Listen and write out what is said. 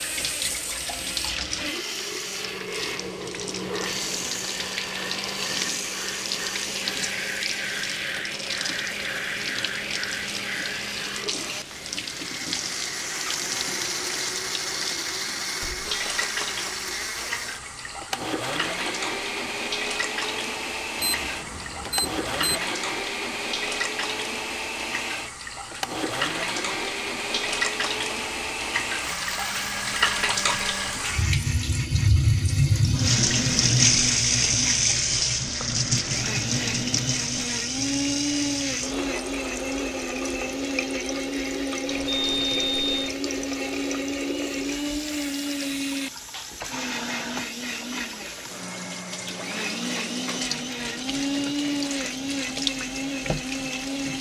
(no speech)